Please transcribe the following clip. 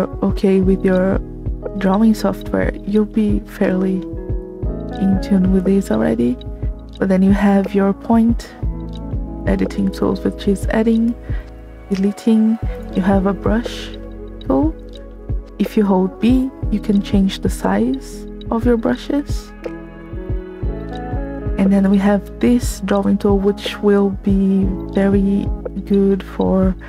okay with your drawing software, you'll be fairly in tune with this already. But then you have your point editing tools, which is adding, deleting. You have a brush tool. If you hold B, you can change the size of your brushes. And then we have this drawing tool, which will be very good for